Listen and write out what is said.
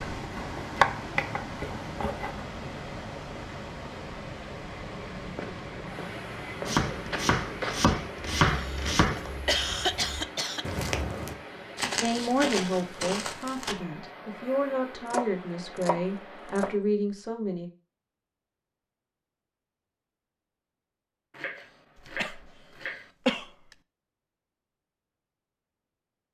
Stay more than hopeful, confident. If you're not tired, Miss Gray, after reading so many...